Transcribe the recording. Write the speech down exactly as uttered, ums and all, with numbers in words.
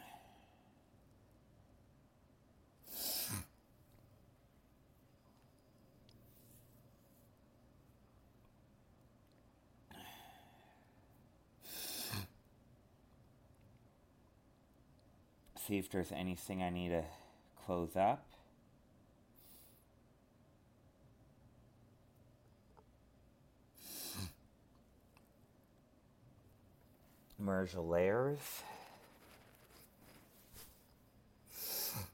See if there's anything I need to close up. Merge the layers.